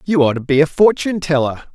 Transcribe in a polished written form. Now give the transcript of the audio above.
You ought to be a fortune teller.